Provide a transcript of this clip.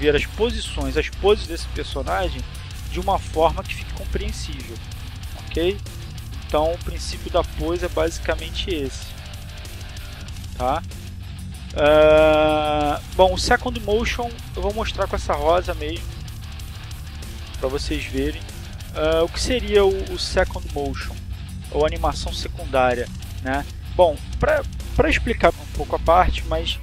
ver as posições, as poses desse personagem de uma forma que fique compreensível, ok? Então o princípio da pose é basicamente esse, tá? Bom, o Second Motion eu vou mostrar com essa rosa mesmo, para vocês verem. O que seria o Second Motion, ou animação secundária, né? Bom, para explicar um pouco a parte, mas